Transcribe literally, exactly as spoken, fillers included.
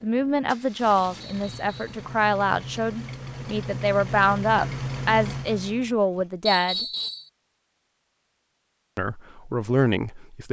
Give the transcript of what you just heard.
The movement of the jaws in this effort to cry aloud showed me that they were bound up, as is usual with the dead, or of learning, if they